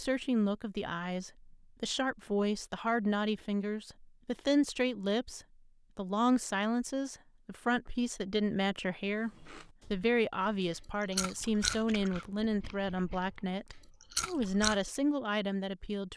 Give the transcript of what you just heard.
searching look of the eyes, the sharp voice, the hard knotty fingers, the thin straight lips, the long silences, the front piece that didn't match her hair, the very obvious parting that seemed sewn in with linen thread on black net. There was not a single item that appealed to